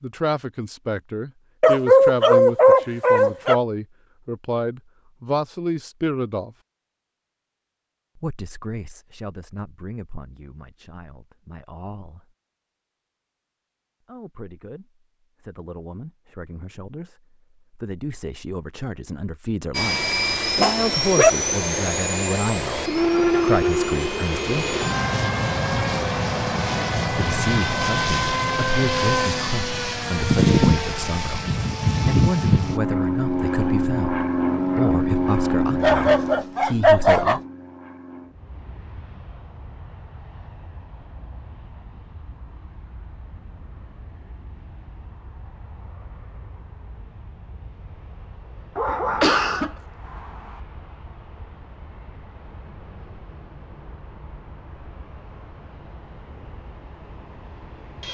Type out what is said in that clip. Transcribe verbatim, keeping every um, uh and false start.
The traffic inspector, he was traveling with the chief on the trolley, replied, Vasily Spiridov. What disgrace shall this not bring upon you, my child, my all? Oh, pretty good, said the little woman, shrugging her shoulders. For they do say she overcharges and underfeeds her lions. Wild horses wouldn't drag out any what I know, cried Miss Grief earnestly. The deceived husband appeared greatly crushed under such a weight of sorrow, and wondering whether or not they could be found, or if Oscar Otto, he who so often